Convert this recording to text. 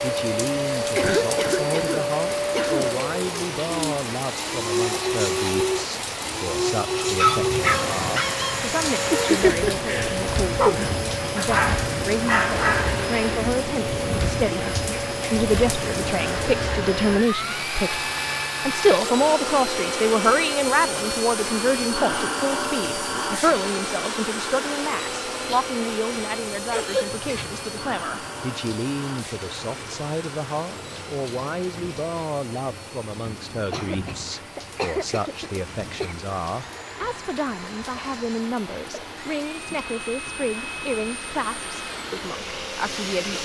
which he leaned to the soft side of the heart for a lively bar loved from amongst her beasts, for such the affectionate are. The family very called and then, raising her head, praying for her attention with a steady hand, and with a gesture betraying fixed determination, picked. And still, from all the cross streets, they were hurrying and rattling toward the converging point at full speed, and hurling themselves into the struggling mass, locking wheels and adding their drivers' imprecations to the clamor. Did she lean to the soft side of the heart, or wisely bar love from amongst her griefs? For such the affections are. As for diamonds, I have them in numbers. Rings, necklaces, sprigs, earrings, clasps, said the monk, after he had